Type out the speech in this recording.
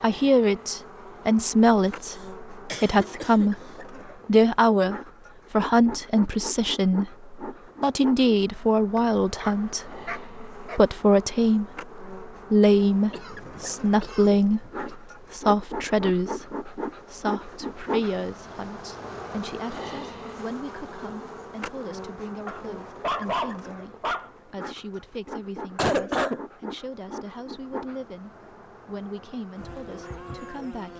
I hear it and smell it. It hath come, their hour for hunt and procession, not indeed for a wild hunt, but for a tame, lame, snuffling, soft treaders, soft prayers hunt. And she asked us when we could come, and told us to bring our clothes and things only, as she would fix everything for us, and showed us the house we would live in, when we came, and told us to come back